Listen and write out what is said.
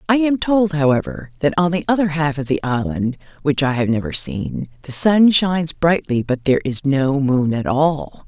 I am told, however, that on the other half of the island, which I have never seen, the sun shines brightly, but there is no moon at all.